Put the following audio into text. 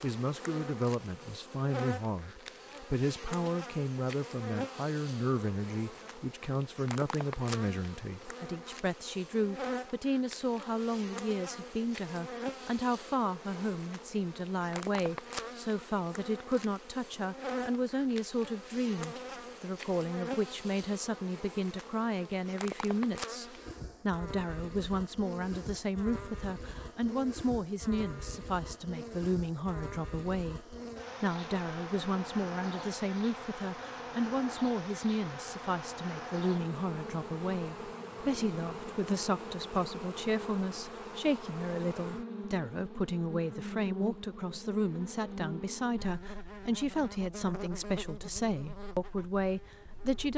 His muscular development was finely hard, but his power came rather from that higher nerve energy which counts for nothing upon a measuring tape. At each breath she drew, Bettina saw how long the years had been to her, and how far her home had seemed to lie away, so far that it could not touch her, and was only a sort of dream, the recalling of which made her suddenly begin to cry again every few minutes. Now Darrow was once more under the same roof with her, and once more his nearness sufficed to make the looming horror drop away. Now Darrow was once more under the same roof with her, and once more his nearness sufficed to make the looming horror drop away. Betty laughed with the softest possible cheerfulness, shaking her a little. Darrow, putting away the frame, walked across the room and sat down beside her, and she felt he had something special to say. Awkward way that she